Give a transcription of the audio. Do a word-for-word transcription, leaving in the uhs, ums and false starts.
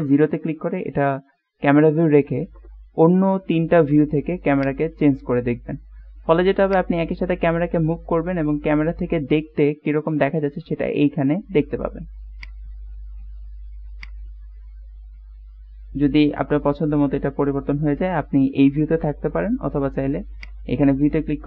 জিরোতে ক্লিক করে এটা ক্যামেরা ভিউ রেখে অন্য তিনটা ভিউ থেকে ক্যামেরাকে চেঞ্জ করে দেখবেন। ফলে যেটা হবে, আপনি একই সাথে ক্যামেরাকে মুভ করবেন এবং ক্যামেরা থেকে দেখতে কিরকম দেখা যাচ্ছে সেটা এইখানে দেখতে পাবেন। যদি আপনার পছন্দ মতো এটা পরিবর্তন হয়ে যায়, আপনি এই ভিউতে থাকতে পারেন অথবা চাইলে এখানে ভিউতে ক্লিক